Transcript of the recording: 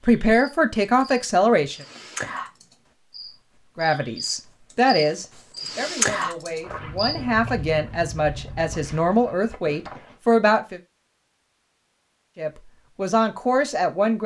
Prepare for takeoff acceleration. Gravities. That is, everyone will weigh 1/2 again as much as his normal Earth weight for about 50. Ship was on course at 1